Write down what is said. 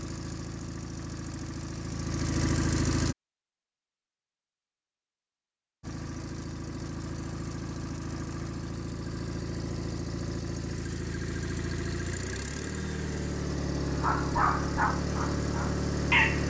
(no speech)